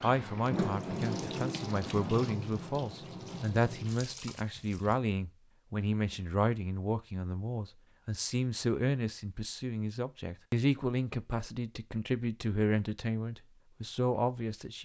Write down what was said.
I, for my part, began to fancy my forebodings were false, and that he must be actually rallying when he mentioned riding and walking on the moors, and seemed so earnest in pursuing his object. His equal incapacity to contribute to her entertainment was so obvious that she